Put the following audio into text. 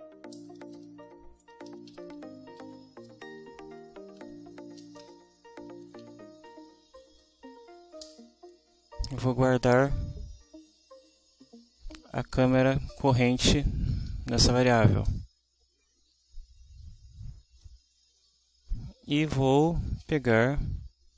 Vou guardar a câmera corrente nessa variável. E vou pegar